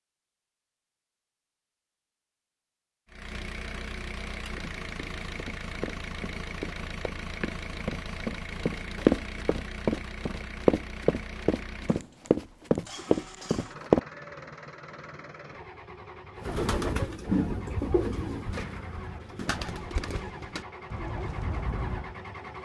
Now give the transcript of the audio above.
(no speech)